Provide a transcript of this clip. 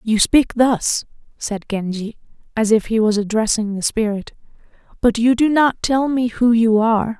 "You speak thus," said Genji, as if he was addressing the spirit, "but you do not tell me who you are."